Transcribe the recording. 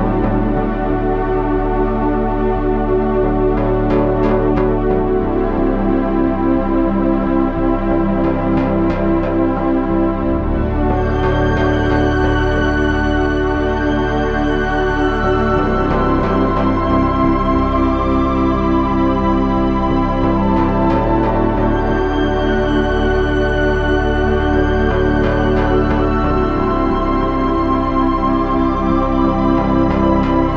(no speech)